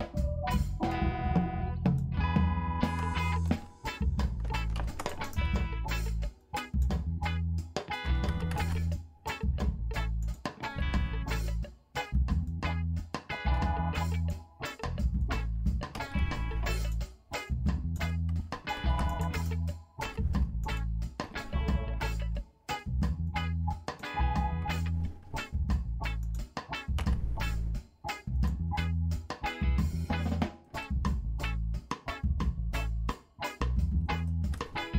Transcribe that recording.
(no speech)